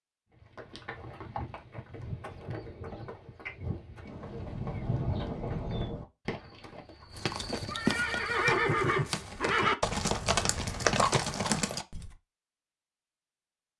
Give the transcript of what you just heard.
(no speech)